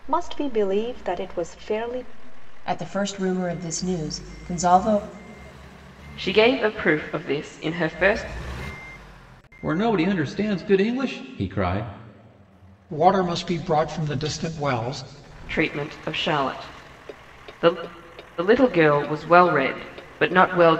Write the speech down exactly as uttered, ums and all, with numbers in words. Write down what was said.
Must we believe that it was fairly... At the first rumor of this news, Gonzalo... She gave a proof of this in her first... Where nobody understands good English, he cried. Water must be brought from the distant wells. Treatment of Charlotte. The, the little girl was well read, but not well